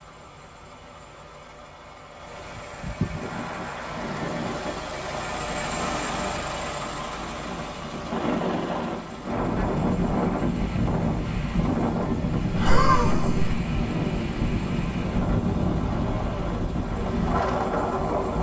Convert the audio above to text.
(no speech)